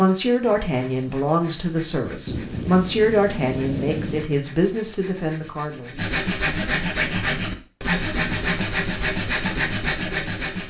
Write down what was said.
Monsieur d'Artagnan belongs to the service. Monsieur d'Artagnan makes it his business to defend the cardinal."